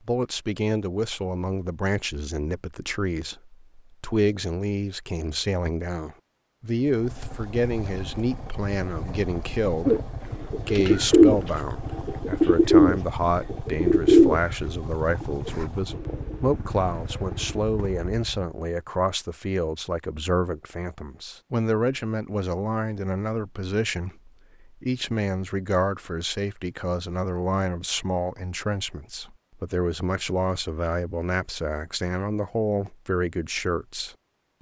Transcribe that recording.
Bullets began to whistle among the branches and nip at the trees. Twigs and leaves came sailing down. The youth, forgetting his neat plan of getting killed, gazed spellbound. After a time, the hot, dangerous flashes of the rifles were visible. Smoke clouds went slowly and insolently across the fields like observant phantoms. When the regiment was aligned in another position, each man's regard for his safety caused another line of small entrenchments. But there was much loss of valuable knapsacks and, on the whole, very good shirts.